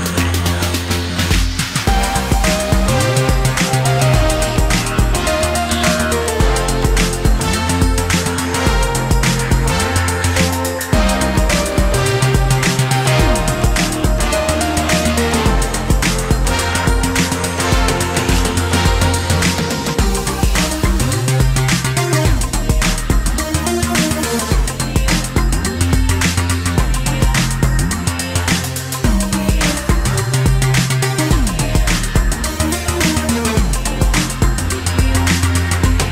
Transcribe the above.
(no speech)